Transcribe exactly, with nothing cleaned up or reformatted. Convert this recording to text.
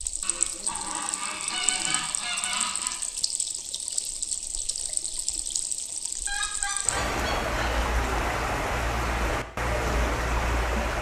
(no speech)